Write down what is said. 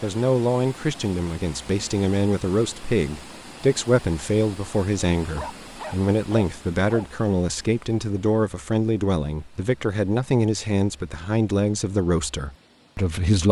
There's no law in Christendom against basting a man with a roast pig. Dick's weapon failed before his anger, and when at length the battered colonel escaped into the door of a friendly dwelling, the victor had nothing in his hands but the hind legs of the roaster. Of his